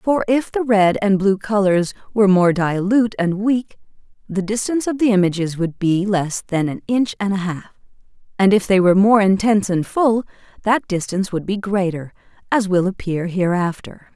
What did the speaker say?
For if the red and blue colors were more dilute and weak, the distance of the images would be less than 1.5 inches. And if they were more intense and full, that distance would be greater, as will appear hereafter.